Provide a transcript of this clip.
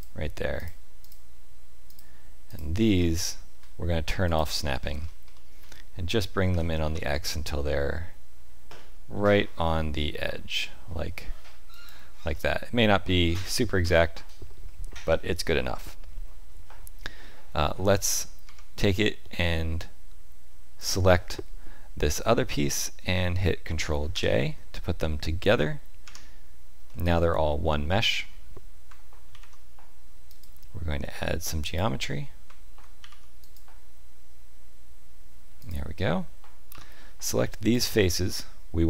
right there. And these, we're going to turn off snapping and just bring them in on the X until they're right on the edge, like that. It may not be super exact, but it's good enough. Let's take it and select this other piece and hit Control J to put them together. Now they're all one mesh. We're going to add some geometry. There we go. Select these faces. We